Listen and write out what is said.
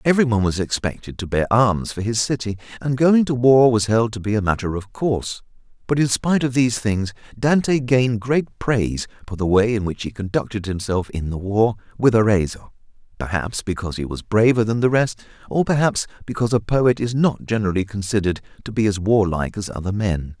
Everyone was expected to bear arms for his city, and going to war was held to be a matter of course. But in spite of these things, Dante gained great praise for the way in which he conducted himself in the war with Arezzo. Perhaps because he was braver than the rest, or perhaps because a poet is not generally considered to be as warlike as other men.